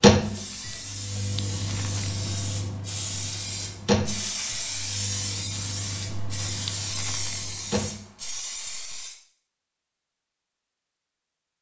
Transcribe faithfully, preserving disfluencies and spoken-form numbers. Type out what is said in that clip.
(no speech)